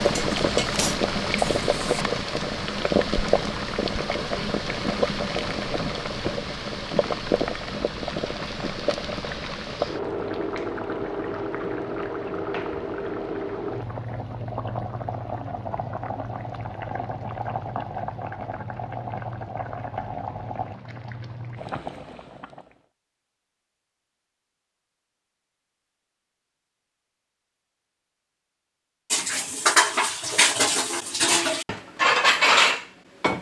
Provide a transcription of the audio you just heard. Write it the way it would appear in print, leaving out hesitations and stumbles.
(no speech)